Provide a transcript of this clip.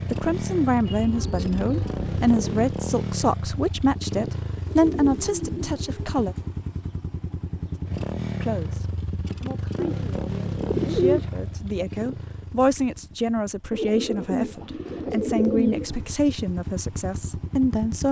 The crimson rambler in his buttonhole, and his red silk socks, which matched it, lent an artistic touch of colour clothes. A more kindly audience cheered her to the echo, voicing its generous appreciation of her effort and sanguine expectation of her success. And then so